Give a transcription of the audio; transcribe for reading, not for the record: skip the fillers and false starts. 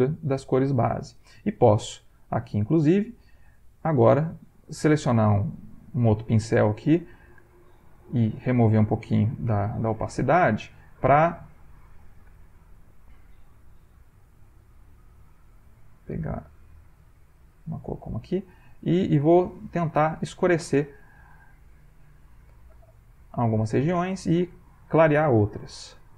das cores base. E posso aqui, inclusive, agora selecionar um outro pincel aqui e remover um pouquinho da opacidade para pegar uma cor como aqui e vou tentar escurecer algumas regiões e clarear outras.